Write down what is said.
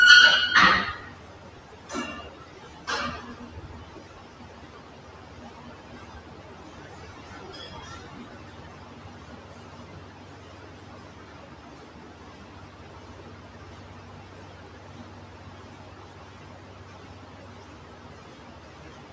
(no speech)